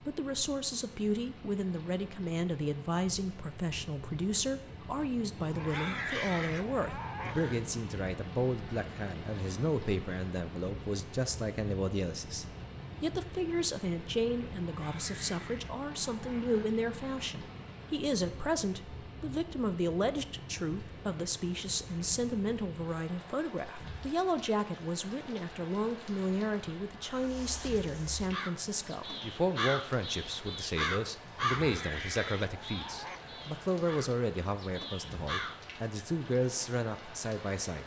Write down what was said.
With the resources of beauty within the ready command of the advising professional producer are used by the women for all their worth. The brigade seemed to write a bold black hand, and his notepaper and envelope was just like anybody else's. Yet the figures of Aunt Jane and the goddess of suffrage are something new in their fashion. He is at present the victim of the alleged truth of the specious and sentimental variety of photograph. The Yellow Jacket was written after long familiarity with the Chinese theater in San Francisco. You formed warm friendships with the sailors and amazed them with his acrobatic feats. But Clover was already halfway across the hall, and the two girls ran up side by side.